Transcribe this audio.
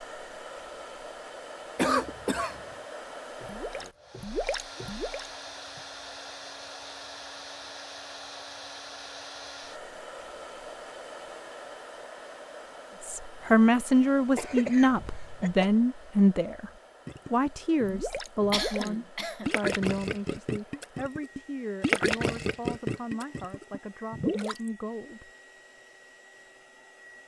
Her messenger was eaten up, then and there. Why tears, beloved one? Sighed the gnome anxiously. Every tear of yours falls upon my heart like a drop of molten gold.